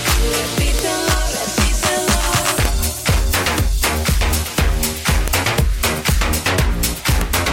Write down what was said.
(no speech)